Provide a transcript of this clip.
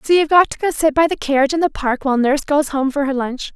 So you've got to go sit by the carriage in the park while Nurse goes home for her lunch.